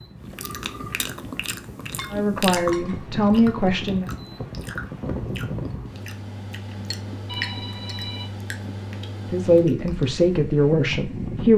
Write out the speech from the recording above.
I require you. Tell me a question. His lady, and forsake it, your worship. Here